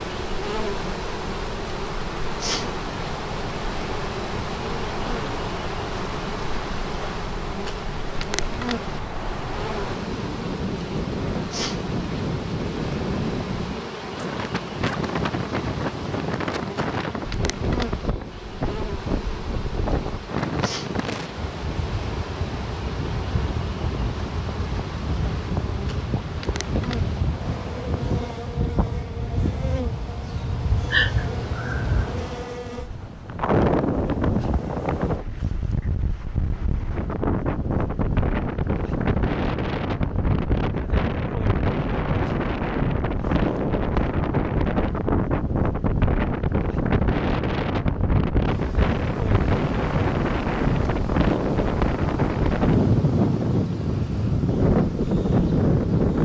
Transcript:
(no speech)